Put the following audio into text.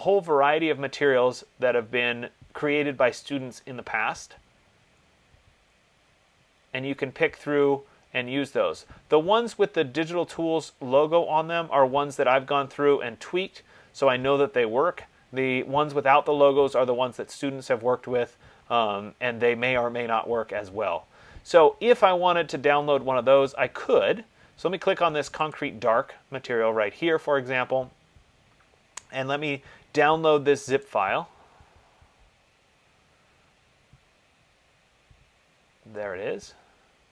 whole variety of materials that have been created by students in the past, and you can pick through and use those. The ones with the Digital Tools logo on them are ones that I've gone through and tweaked, so I know that they work. The ones without the logos are the ones that students have worked with, and they may or may not work as well. So if I wanted to download one of those, I could. So let me click on this concrete dark material right here, for example, and let me download this zip file. There it is.